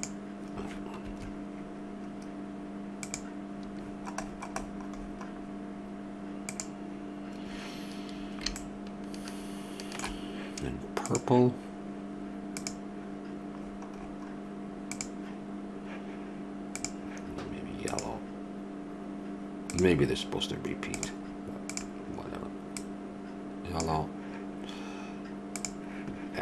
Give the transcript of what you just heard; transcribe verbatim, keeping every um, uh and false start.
And purple. Maybe yellow. Maybe they're supposed to repeat. Whatever. Yellow.